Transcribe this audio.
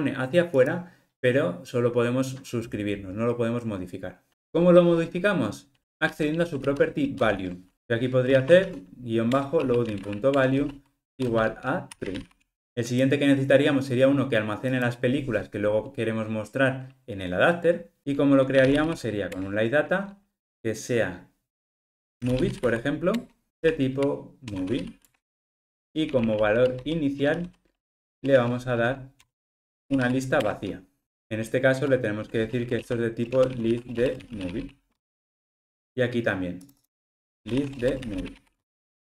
hacia afuera, pero solo podemos suscribirnos, no lo podemos modificar. ¿Cómo lo modificamos? Accediendo a su property value. Yo aquí podría hacer _loading.value igual a true. El siguiente que necesitaríamos sería uno que almacene las películas que luego queremos mostrar en el adapter. Y como lo crearíamos sería con un lightData que sea movies, por ejemplo, de tipo movie. Y como valor inicial le vamos a dar una lista vacía. En este caso le tenemos que decir que esto es de tipo list de movie. Y aquí también, list de movie.